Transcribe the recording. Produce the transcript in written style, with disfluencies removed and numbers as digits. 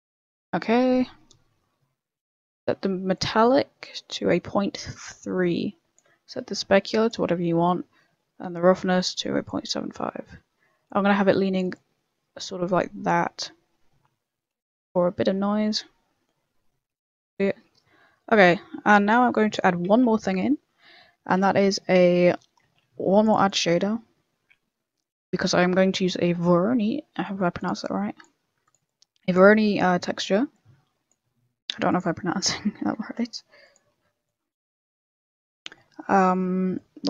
Okay. Set the metallic to a 0.3. Set the specular to whatever you want, and the roughness to a 0.75. I'm going to have it leaning sort of like that for a bit of noise. Yeah. Okay, and now I'm going to add one more thing in, and that is one more add shader, because I'm going to use a Voronoi, have I pronounced that right? A Voronoi texture. I don't know if I'm pronouncing that right.